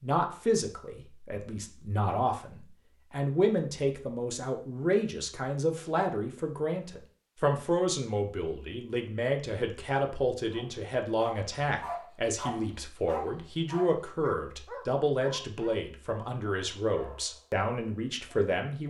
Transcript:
not physically, at least not often, and women take the most outrageous kinds of flattery for granted. From frozen mobility, Ligmagda had catapulted into headlong attack. As he leaped forward, he drew a curved, double-edged blade from under his robes. Down and reached for them, he